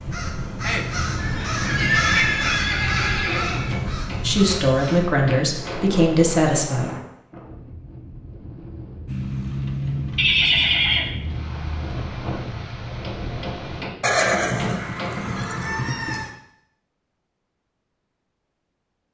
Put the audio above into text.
Shoe store of McGrunders became dissatisfied.